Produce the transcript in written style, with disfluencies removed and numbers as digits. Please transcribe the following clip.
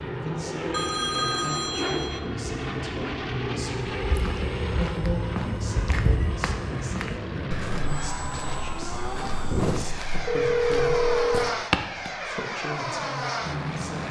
Fragility